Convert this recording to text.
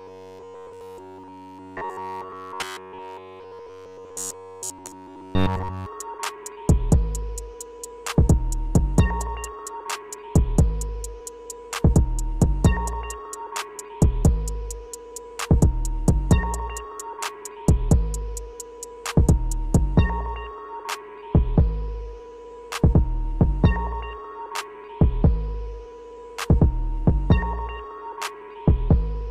(no speech)